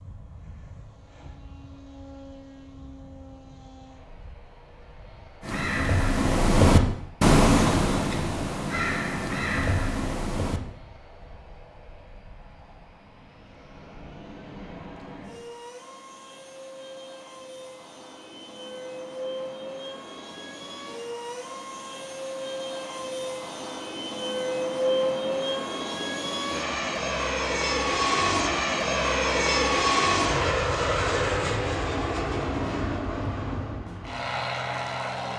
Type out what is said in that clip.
(no speech)